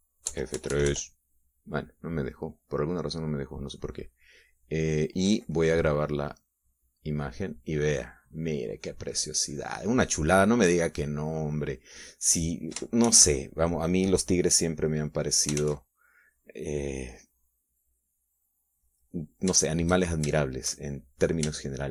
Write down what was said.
F3. Bueno, no me dejó. Por alguna razón no me dejó, no sé por qué. Y voy a grabar la imagen y vea. Mire qué preciosidad. Una chulada, no me diga que no, hombre. Sí, no sé. Vamos, a mí los tigres siempre me han parecido... no sé, animales admirables en términos generales.